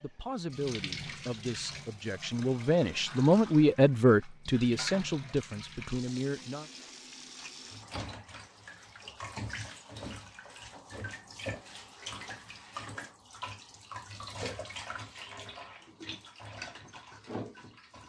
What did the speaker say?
The possibility of this objection will vanish the moment we advert to the essential difference between a mere non...